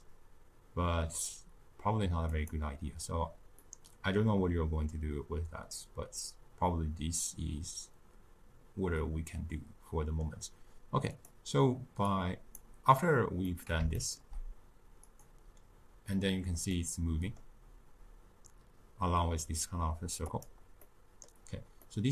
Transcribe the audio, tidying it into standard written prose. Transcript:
but probably not a very good idea. So I don't know what you're going to do with that, but probably this is what we can do for the moment. Okay, so after we've done this, and then you can see it's moving along with this kind of a circle. Okay, so this